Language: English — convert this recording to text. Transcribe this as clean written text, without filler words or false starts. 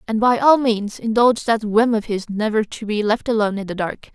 and by all means indulge that whim of his never to be left alone in the dark.